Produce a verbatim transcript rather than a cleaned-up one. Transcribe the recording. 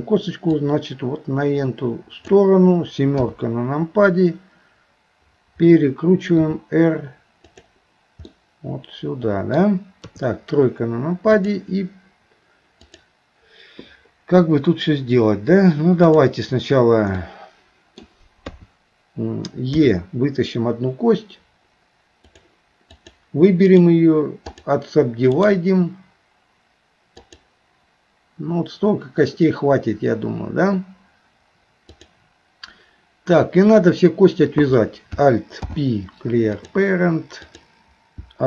Косточку, значит, вот на эту сторону, семерка на нампаде, перекручиваем R вот сюда, да. Так, тройка на нампаде, и как бы тут все сделать, да? Ну, давайте сначала E вытащим одну кость, выберем ее, отсабдивайдим. Ну, вот столько костей хватит, я думаю, да? Так, и надо все кости отвязать. Alt-P, Clear Parent.